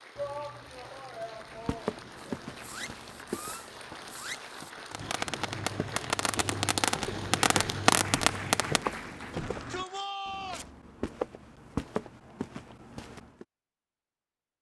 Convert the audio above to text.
(no speech)